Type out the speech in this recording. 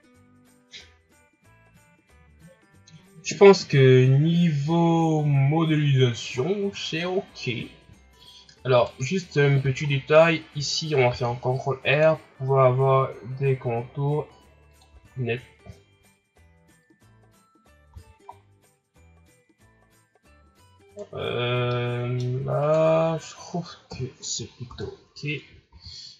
Je pense que niveau modélisation, c'est ok. Alors, juste un petit détail, ici on va faire un CTRL R pour pouvoir avoir des contours nets. Là, je trouve que c'est plutôt ok.